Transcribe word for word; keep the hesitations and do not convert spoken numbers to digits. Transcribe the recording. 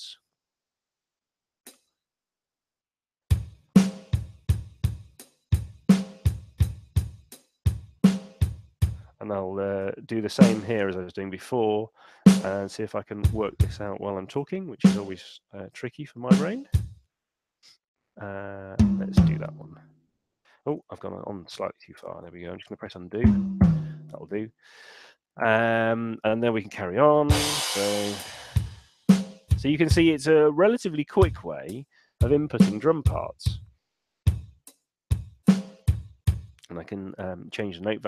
And I'll uh, do the same here as I was doing before and see if I can work this out while I'm talking, which is always uh, tricky for my brain. Uh, let's do that one. Oh, I've gone on slightly too far. There we go. I'm just going to press undo. That'll do. Um, and then we can carry on. So, so you can see it's a relatively quick way of inputting drum parts. And I can um, change the note